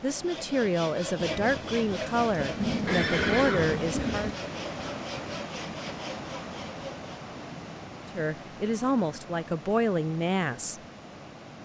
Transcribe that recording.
This material is of a dark green color and at the border is hard. It is almost like a boiling mass.